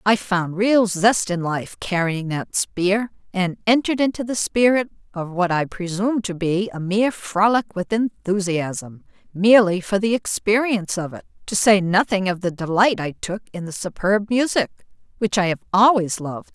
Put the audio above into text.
I found real zest in life carrying that spear and entered into the spirit of what I presumed to be a mere frolic with enthusiasm, merely for the experience of it, to say nothing of the delight I took in the superb music, which I have always loved,